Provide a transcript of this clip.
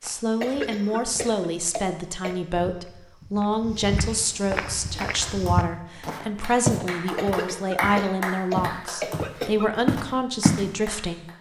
Slowly and more slowly sped the tiny boat. Long, gentle strokes touched the water, and presently the oars lay idle in their locks. They were unconsciously drifting,